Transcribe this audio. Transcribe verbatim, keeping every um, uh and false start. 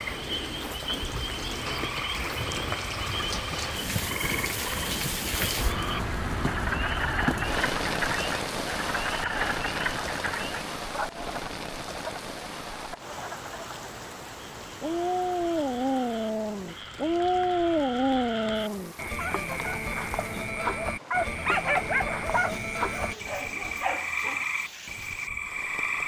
(no speech)